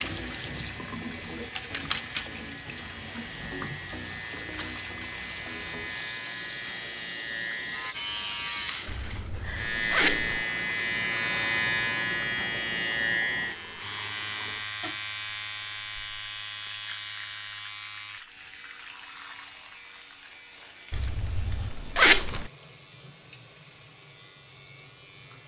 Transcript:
(no speech)